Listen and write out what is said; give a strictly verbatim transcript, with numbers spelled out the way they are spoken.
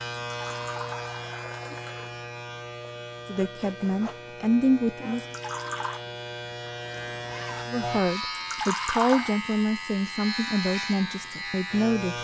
to the Cadman, ending with overheard the tall gentleman saying something about Manchester. Made no difference.